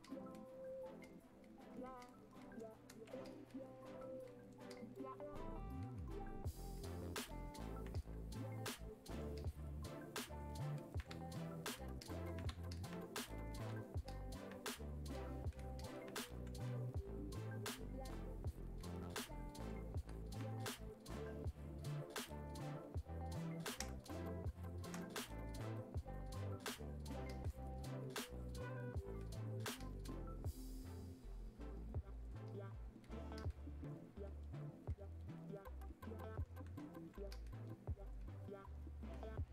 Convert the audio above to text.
(no speech)